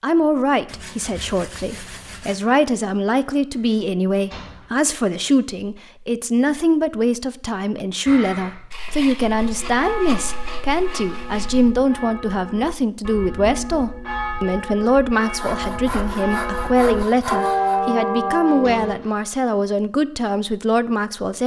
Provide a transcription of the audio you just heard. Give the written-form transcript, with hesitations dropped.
"I'm all right," he said shortly. "As right as I'm likely to be anyway. As for the shooting, it's nothing but waste of time and shoe leather. So you can understand, miss, can't you, as Jim don't want to have nothing to do with Westall." When Lord Maxwell had written him a quelling letter, he had become aware that Marcella was on good terms with Lord Maxwell's